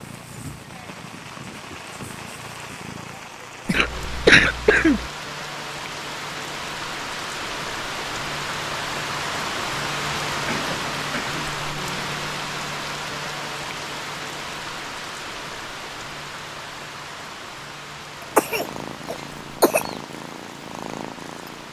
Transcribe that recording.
(no speech)